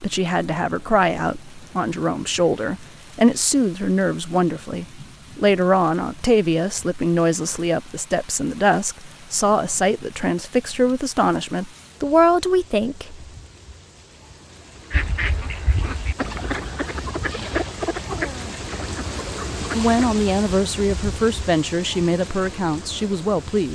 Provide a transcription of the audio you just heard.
but she had to have her cry out on Jerome's shoulder, and it soothed her nerves wonderfully. Later on, Octavia, slipping noiselessly up the steps in the dusk, saw a sight that transfixed her with astonishment. The world, we think. When, on the anniversary of her first venture, she made up her accounts, she was well pleased.